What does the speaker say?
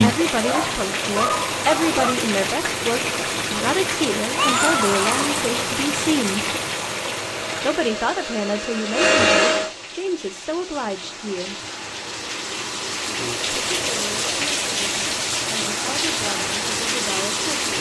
Everybody was punctual, everybody in their best clothes, not a tear, and hardly a long face to be seen. Nobody thought of Hannah till you mentioned her. James is so obliged to you.